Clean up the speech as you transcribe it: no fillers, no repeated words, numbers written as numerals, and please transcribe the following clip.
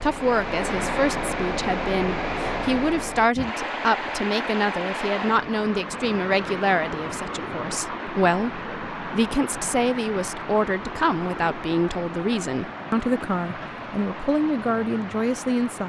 Tough work, as his first speech had been. He would have started up to make another if he had not known the extreme irregularity of such a course. Well, wie kannst say that he was ordered to come without being told the reason? Onto the car, and were pulling their guardian joyously inside.